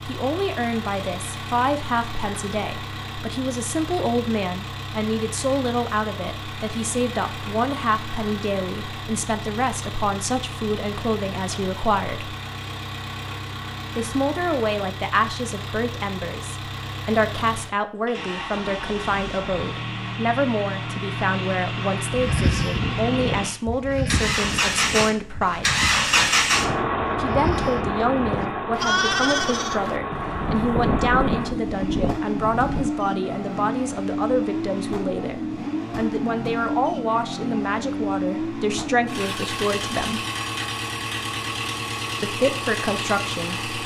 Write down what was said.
He only earned by this 5 halfpence a day, but he was a simple old man, and needed so little out of it that he saved up 1 halfpenny daily and spent the rest upon such food and clothing as he required. They smolder away like the ashes of burnt embers, and are cast outwardly from their confined abode, never more to be found where once they existed, only as smoldering serpents of scorned pride. He then told the young man what had become of his brother, and he went down into the dungeon and brought up his body and the bodies of the other victims who lay there. And when they were all washed in the magic water, their strength was restored to them. The fit for construction,